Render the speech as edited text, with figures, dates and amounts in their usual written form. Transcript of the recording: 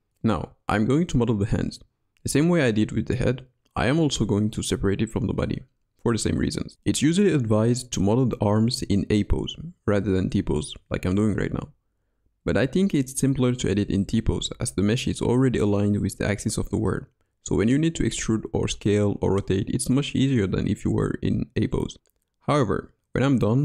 Now, I'm going to model the hands. The same way I did with the head, I am also going to separate it from the body, for the same reasons. It's usually advised to model the arms in A pose, rather than T pose, like I'm doing right now. But I think it's simpler to edit in T pose, as the mesh is already aligned with the axis of the word. So when you need to extrude or scale or rotate, it's much easier than if you were in A pose. However, when I'm done,